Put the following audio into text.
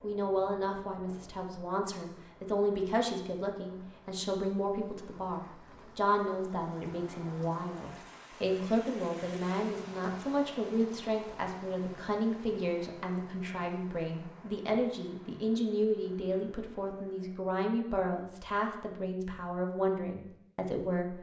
We know well enough why Mrs. Tubbs wants her. It's only because she's good-looking, and she'll bring more people to the bar. John knows that, and it makes him wild. In Clerkenwell, the demand is not so much for brute strength as for the cunning figures and the contriving brain. The energy, the ingenuity daily put forth in these grimy boroughs task the brain's power of wondering, as it were,